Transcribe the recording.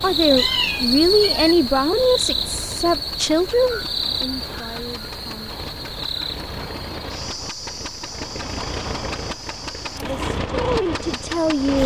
Are there really any brownies except children? Inquired Tom. I was going to tell you.